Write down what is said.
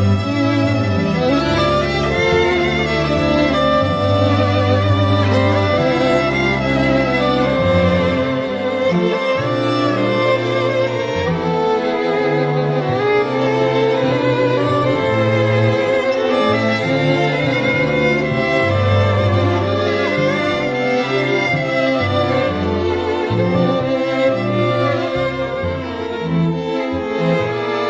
(no speech)